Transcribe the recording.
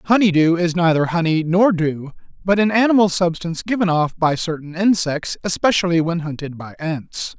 Honeydew is neither honey nor dew, but an animal substance given off by certain insects, especially when hunted by ants.